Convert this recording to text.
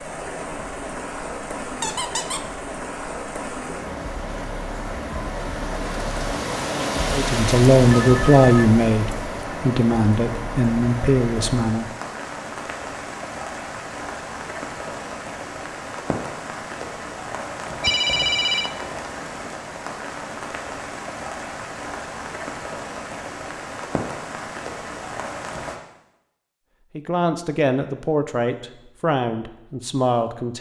To learn the reply you made, he demanded in an imperious manner. He glanced again at the portrait, frowned, and smiled contentedly.